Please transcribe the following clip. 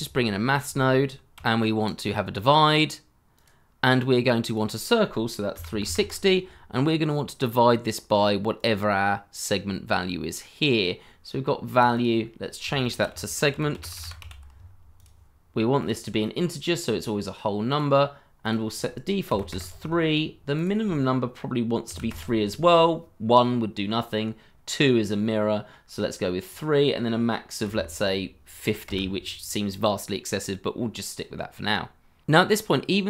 just bring in a maths node, and we want to have a divide, and we're going to want a circle, so that's 360, and we're going to want to divide this by whatever our segment value is here. So we've got value, let's change that to segments. We want this to be an integer, so it's always a whole number, and we'll set the default as 3. The minimum number probably wants to be 3 as well. 1 would do nothing. 2 is a mirror, so let's go with 3, and then a max of, let's say, 50, which seems vastly excessive, but we'll just stick with that for now. Now at this point, even